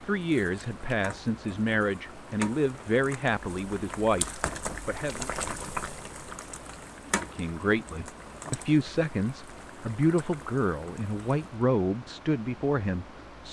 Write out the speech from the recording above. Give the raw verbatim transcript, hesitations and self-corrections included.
Three years had passed since his marriage, and he lived very happily with his wife, but heaven the king greatly. A few seconds, a beautiful girl in a white robe stood before him.